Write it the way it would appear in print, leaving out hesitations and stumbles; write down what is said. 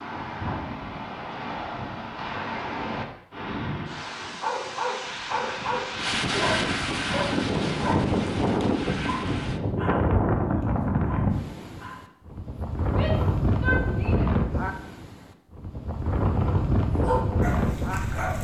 (no speech)